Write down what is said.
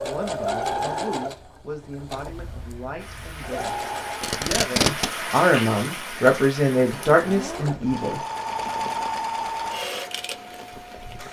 One glass of blue was the embodiment of light and death. The other, Ahriman, represented darkness and evil.